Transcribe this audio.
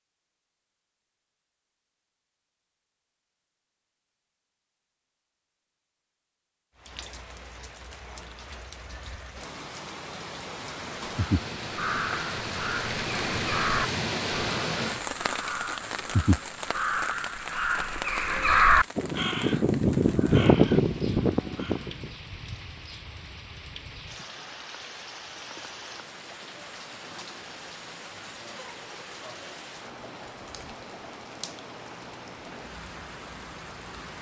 (no speech)